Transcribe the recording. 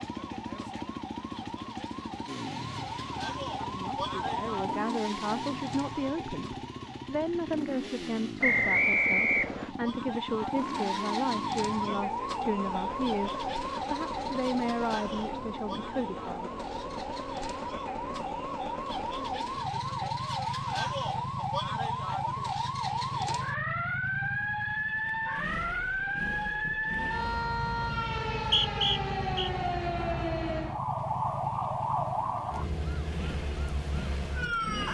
Our gathering castle should not be open. Then Madame Ghost began to talk about herself, and to give a short history of her life during the last 2.5 years. Perhaps the day may arrive in which they shall be codified.